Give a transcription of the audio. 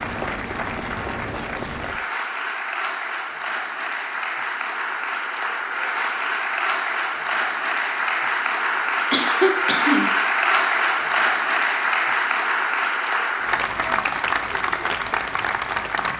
(no speech)